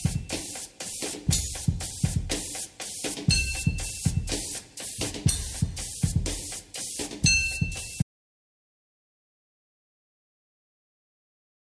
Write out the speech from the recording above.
(no speech)